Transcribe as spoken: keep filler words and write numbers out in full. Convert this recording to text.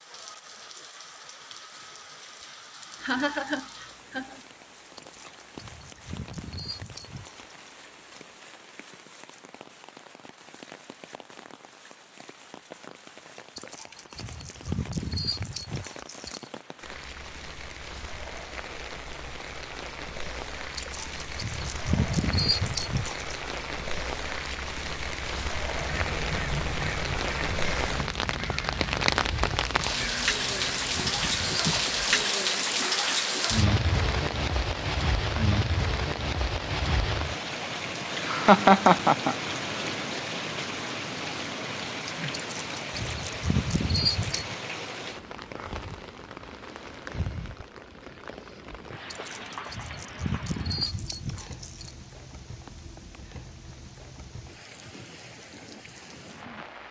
(no speech)